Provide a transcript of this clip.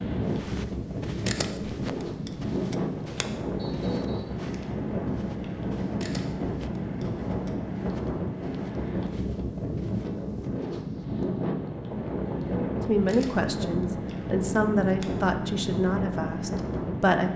Me many questions, and some that I thought you should not have asked, but I